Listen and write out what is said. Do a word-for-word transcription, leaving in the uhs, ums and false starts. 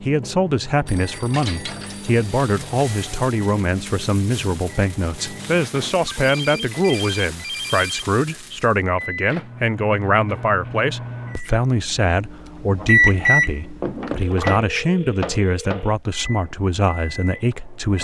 He had sold his happiness for money. He had bartered all his tardy romance for some miserable banknotes. "There's the saucepan that the gruel was in," cried Scrooge, starting off again and going round the fireplace. Profoundly sad or deeply happy, but he was not ashamed of the tears that brought the smart to his eyes and the ache to his